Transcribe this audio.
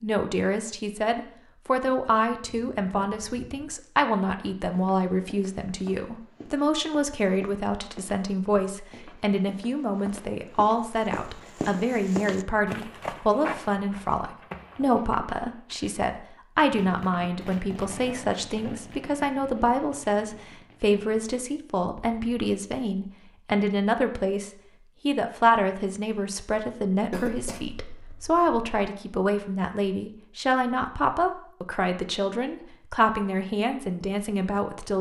"No, dearest," he said, "for though I, too, am fond of sweet things, I will not eat them while I refuse them to you." The motion was carried without a dissenting voice, and in a few moments they all set out, a very merry party, full of fun and frolic. "No, Papa," she said, "I do not mind when people say such things, because I know the Bible says, 'Favor is deceitful, and beauty is vain,' and in another place, 'He that flattereth his neighbor spreadeth a net for his feet.' So I will try to keep away from that lady. Shall I not, Papa?" cried the children, clapping their hands and dancing about with delight.